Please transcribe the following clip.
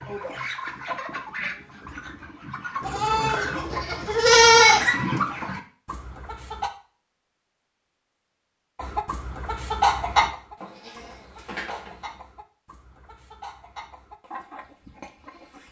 (no speech)